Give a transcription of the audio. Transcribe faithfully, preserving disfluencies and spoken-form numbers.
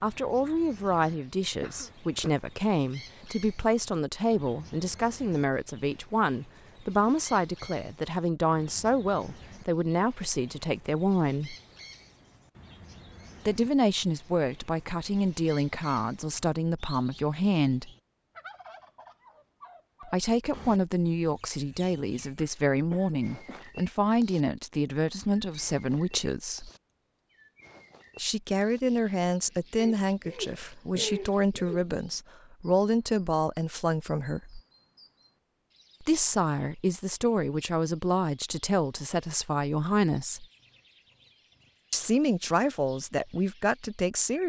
After ordering a variety of dishes, which never came, to be placed on the table, and discussing the merits of each one, the Barmecide declared that having dined so well, they would now proceed to take their wine. The divination is worked by cutting and dealing cards or studying the palm of your hand. I take up one of the New York City dailies of this very morning, and find in it the advertisement of seven witches. She carried in her hands a thin handkerchief, which she tore into ribbons, rolled into a ball, and flung from her. This, sire, is the story which I was obliged to tell to satisfy your Highness. Seeming trifles that we've got to take seriously.